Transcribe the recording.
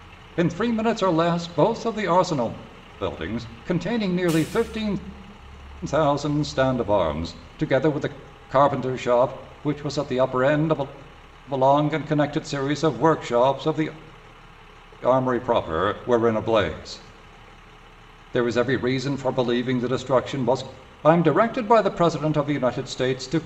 In 3 minutes or less, both of the arsenal buildings, containing nearly 15,000 stand-of-arms, together with the carpenter shop, which was at the upper end of a long and connected series of workshops of the armory proper, were in a blaze. There is every reason for believing the destruction was. I'm directed by the President of the United States to